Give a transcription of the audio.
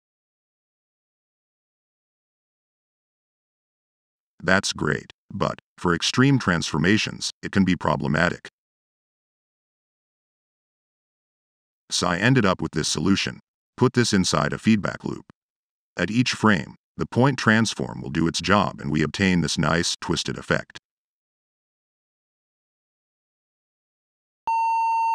That's great, but for extreme transformations, it can be problematic. So I ended up with this solution. Put this inside a feedback loop. At each frame, the point transform will do its job and we obtain this nice, twisted effect.